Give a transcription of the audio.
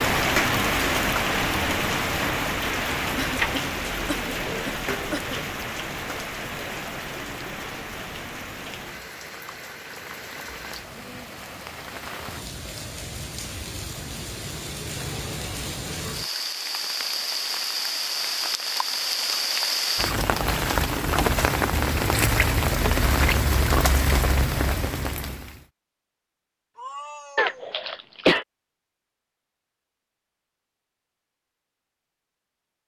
(no speech)